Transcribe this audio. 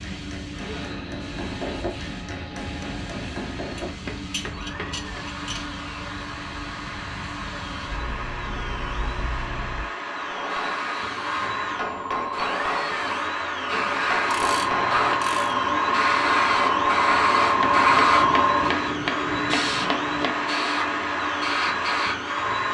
(no speech)